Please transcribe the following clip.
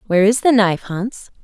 Where is the knife, Hans?